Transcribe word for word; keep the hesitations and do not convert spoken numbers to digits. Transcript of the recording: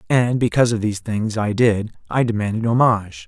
And because of these things I did, I demanded homage.